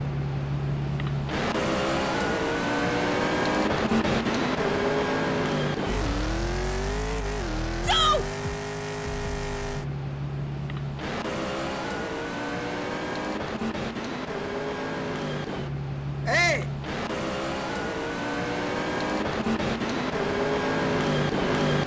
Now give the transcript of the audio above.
Hey!